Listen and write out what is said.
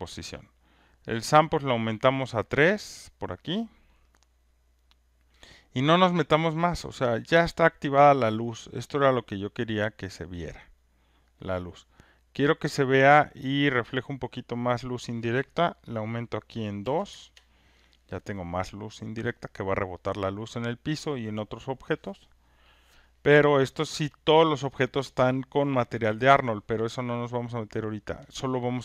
posición. El SAM pues lo aumentamos a 3 por aquí. Y no nos metamos más, o sea, ya está activada la luz. Esto era lo que yo quería que se viera, la luz. Quiero que se vea y refleje un poquito más luz indirecta. Le aumento aquí en 2. Ya tengo más luz indirecta que va a rebotar la luz en el piso y en otros objetos. Pero esto sí, todos los objetos están con material de Arnold, pero eso no nos vamos a meter ahorita. Solo vamos